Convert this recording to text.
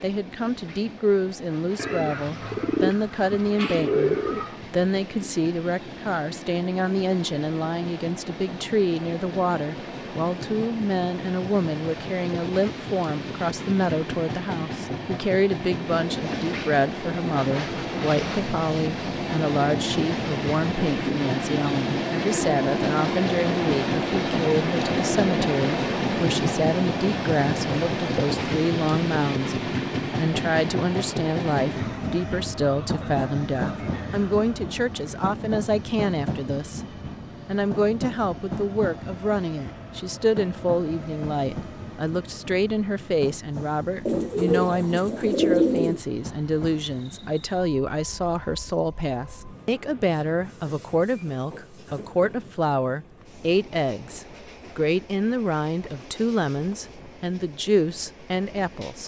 They had come to deep grooves in loose gravel, then the cut in the embankment, then they could see the wrecked car standing on the engine and lying against a big tree near the water, while 2 men and a woman were carrying a limp form across the meadow toward the house. He carried a big bunch of deep red for her mother, white for Polly, and a large sheaf of warm pink for Nancy Ellen. Every Sabbath, and often during the week, her feet carried her to the cemetery, where she sat in the deep grass and looked at those 3 long mounds, and tried to understand life, deeper still to fathom death. "I'm going to church as often as I can after this, and I'm going to help with the work of running it." She stood in full evening light. I looked straight in her face, and Robert, you know I'm no creature of fancies and delusions. I tell you, I saw her soul pass. "Make a batter of a quart of milk, a quart of flour, 8 eggs. Grate in the rind of 2 lemons, and the juice and apples.